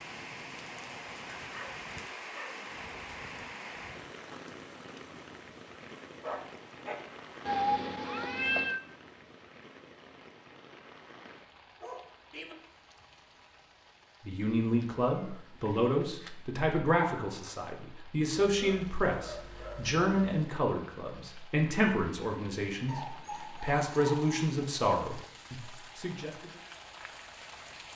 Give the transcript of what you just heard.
The Union League Club, the Lotos, the Typographical Society, the Associated Press, German and colored clubs, and temperance organizations passed resolutions of sorrow, suggested